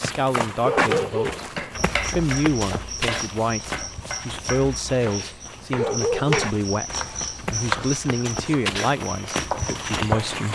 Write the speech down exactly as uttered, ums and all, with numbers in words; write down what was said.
scowling darkly at the boat. A trim new one, painted white, whose furled sails seemed unaccountably wet, and whose glistening interior likewise dripped with moisture.